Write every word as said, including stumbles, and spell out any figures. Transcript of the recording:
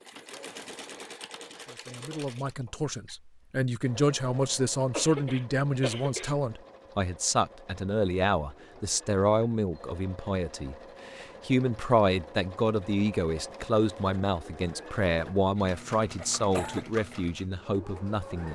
In the middle of my contortions, and you can judge how much this uncertainty damages one's talent. I had sucked at an early hour the sterile milk of impiety. Human pride, that god of the egoist, closed my mouth against prayer, while my affrighted soul took refuge in the hope of nothingness.